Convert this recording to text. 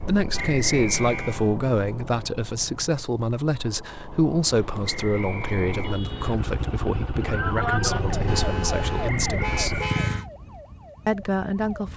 The next case is, like the foregoing, that of a successful man of letters who also passed through a long period of mental conflict before he became reconciled to his homosexual instincts. Edgar and Uncle